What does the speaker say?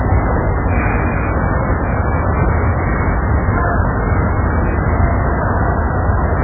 (no speech)